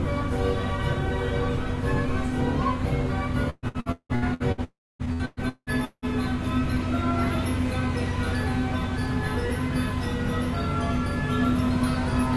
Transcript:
(no speech)